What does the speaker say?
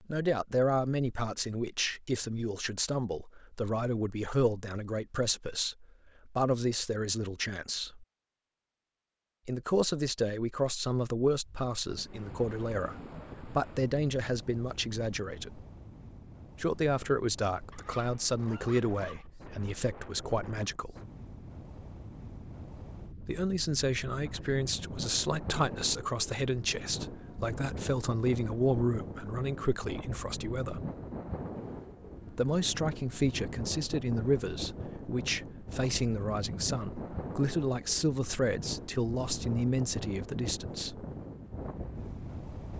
No doubt there are many parts in which, if the mule should stumble, the rider would be hurled down a great precipice, but of this there is little chance. In the course of this day we crossed some of the worst passes in the Cordillera, but their danger has been much exaggerated. Shortly after it was dark, the clouds suddenly cleared away, and the effect was quite magical. The only sensation I experienced was a slight tightness across the head and chest, like that felt on leaving a warm room and running quickly in frosty weather. The most striking feature consisted in the rivers, which, facing the rising sun, glittered like silver threads till lost in the immensity of the distance.